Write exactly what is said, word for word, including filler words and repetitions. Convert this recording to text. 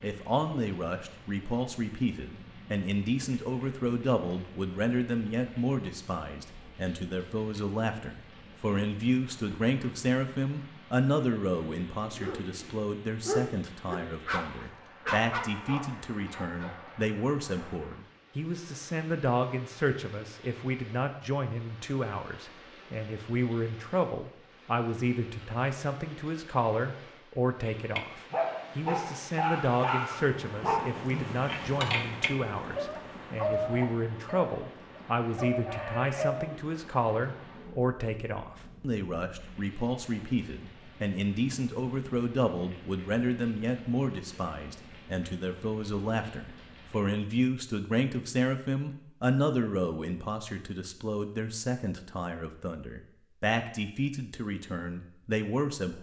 If on they rushed, repulse repeated, an indecent overthrow doubled would render them yet more despised, and to their foes a laughter. For in view stood rank of seraphim, another row in posture to displode their second tire of thunder. Back defeated to return, they worse abhorred. He was to send the dog in search of us if we did not join him in two hours, and if we were in trouble, I was either to tie something to his collar or take it off. He was to send the dog in search of us if we did not join him in two hours, and if we were in trouble, I was either to tie something to his collar or take it off. They rushed, repulse repeated, an indecent overthrow doubled would render them yet more despised, and to their foes a laughter. For in view stood rank of seraphim, another row in posture to displode their second tire of thunder. Back defeated to return, they worse abhorred.